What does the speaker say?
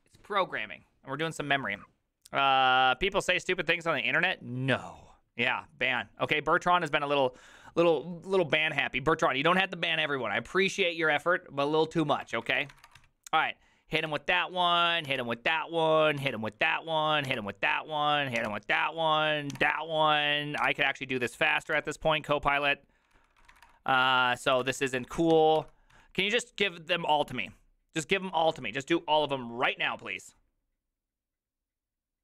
It's programming. And we're doing some memory. People say stupid things on the internet? No. Yeah, ban. Okay, Bertrand has been a little ban happy. Bertrand, you don't have to ban everyone. I appreciate your effort, but a little too much, okay? All right. Hit him with that one. Hit him with that one. Hit him with that one. Hit him with that one. Hit him with that one. That one. I could actually do this faster at this point, Copilot. So this isn't cool. Can you just give them all to me? Just give them all to me. Just do all of them right now, please.